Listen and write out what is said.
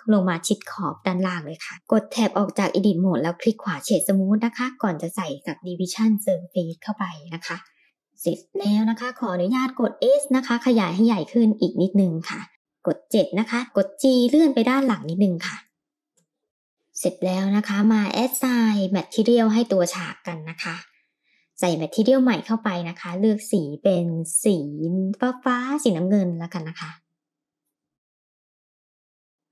ลงมาชิดขอบด้านล่างเลยค่ะกดแท็บออกจาก Edit Mode แล้วคลิกขวา Shade Smooth นะคะก่อนจะใส่ Subdivision Surface เข้าไปนะคะเสร็จแล้วนะคะขออนุญาตกด S นะคะขยายให้ใหญ่ขึ้นอีกนิดนึงค่ะกด7นะคะกด G เลื่อนไปด้านหลังนิดนึงค่ะเสร็จแล้วนะคะมา Assign Material ให้ตัวฉากกันนะคะใส่ Material ใหม่เข้าไปนะคะเลือกสีเป็นสีฟ้าสีน้ำเงินแล้วกันนะคะ